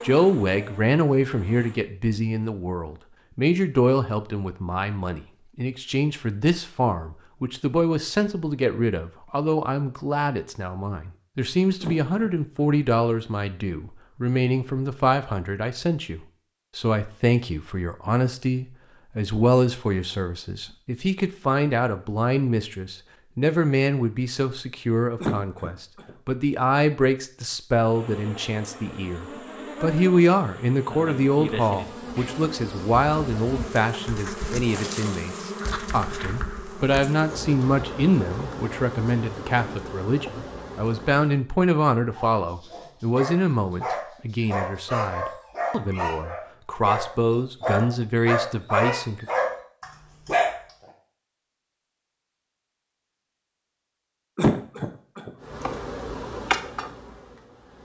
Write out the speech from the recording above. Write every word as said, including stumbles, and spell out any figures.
Joe Wegg ran away from here to get busy in the world. Major Doyle helped him with my money, in exchange for this farm, which the boy was sensible to get rid of, although I'm glad it's now mine. There seems to be one hundred forty dollars my due, remaining from the five hundred I sent you. So I thank you for your honesty, as well as for your services. If he could find out a blind mistress, never man would be so secure of conquest. But the eye breaks the spell that enchants the ear. But here we are, in the court of the old hall, which looks as wild and old-fashioned as any of its inmates, often. But I have not seen much in them which recommended the Catholic religion. I was bound in point of honor to follow, and was in a moment again at her side. Sullivan wore crossbows, guns of various device, and